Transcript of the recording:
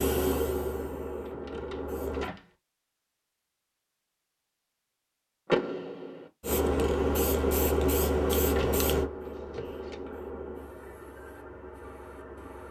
(no speech)